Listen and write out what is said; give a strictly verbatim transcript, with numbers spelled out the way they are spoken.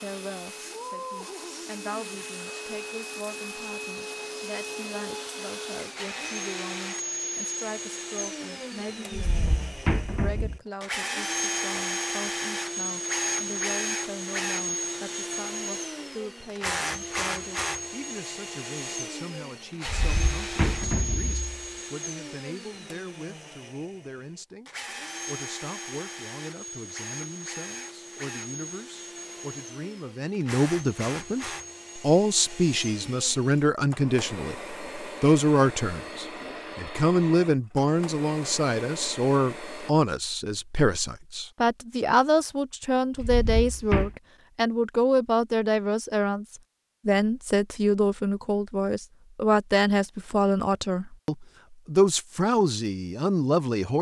Farewell, said he, and thou, Viking, take this sword in parting, that belike thou shalt yet see the Roman, and strike a stroke in it, maybe we may. A ragged cloud that reached the sun, both east now, and the rain fell no more, but the sun was still pale and clouded. Even if such a race had somehow achieved self-confidence and reason, would they have been able therewith to rule their instincts, or to stop work long enough to examine themselves, or the universe, or to dream of any noble development? All species must surrender unconditionally. Those are our terms, and come and live in barns alongside us, or on us as parasites. But the others would turn to their day's work, and would go about their diverse errands. Then, said Theodulf in a cold voice, what then has befallen Otter? Those frowsy, unlovely horses